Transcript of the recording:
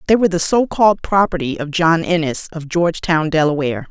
They were the so-called property of John Ennis of Georgetown, Delaware.